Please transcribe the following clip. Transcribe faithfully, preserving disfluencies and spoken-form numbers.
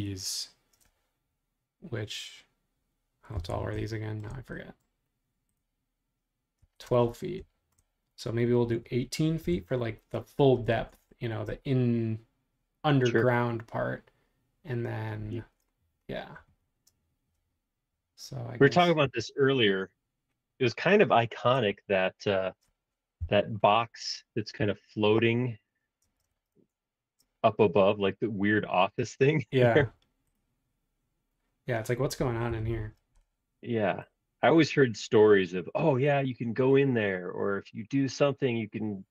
these, which, how tall are these again? No, I forget. twelve feet. So maybe we'll do eighteen feet for like the full depth, you know, the in underground sure. part. And then, yeah. yeah. So I we were guess... talking about this earlier. It was kind of iconic that uh, that box that's kind of floating up above, like the weird office thing. Yeah. Yeah, it's like, what's going on in here? Yeah. I always heard stories of, oh yeah, you can go in there, or if you do something, you can